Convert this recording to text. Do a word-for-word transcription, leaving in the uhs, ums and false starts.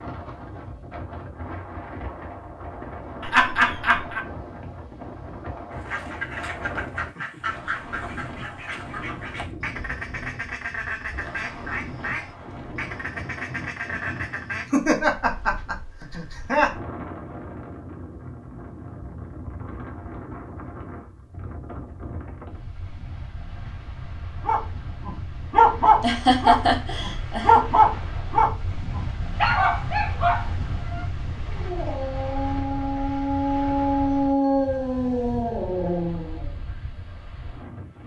(no speech)